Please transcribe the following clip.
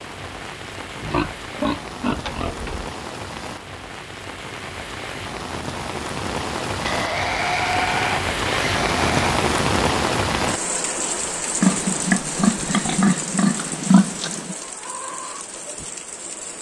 (no speech)